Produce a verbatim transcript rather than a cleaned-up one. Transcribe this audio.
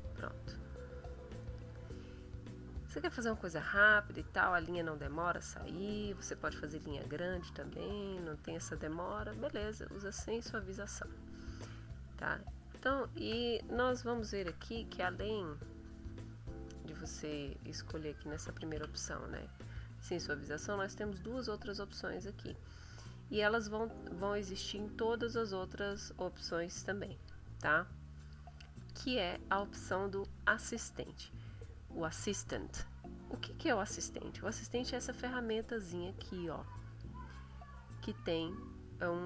Pronto. Você quer fazer uma coisa rápida e tal, a linha não demora a sair, você pode fazer linha grande também, não tem essa demora, beleza, usa sem suavização, tá? Então, e nós vamos ver aqui que além de você escolher aqui nessa primeira opção, né, sem suavização, nós temos duas outras opções aqui. E elas vão, vão existir em todas as outras opções também, tá? Que é a opção do assistente. O assistant. O que que é o assistente? O assistente é essa ferramentazinha aqui, ó, que tem um